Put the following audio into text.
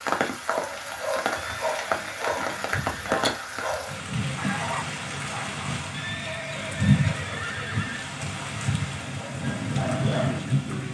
(no speech)